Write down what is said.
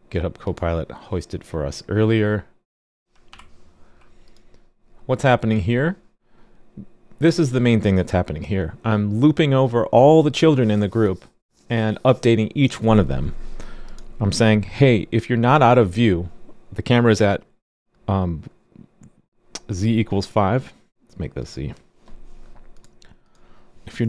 GitHub Copilot hoisted for us earlier. What's happening here? This is the main thing that's happening here. I'm looping over all the children in the group and updating each one of them. I'm saying, hey, if you're not out of view, the camera is at z equals 5. Let's make this z. If you're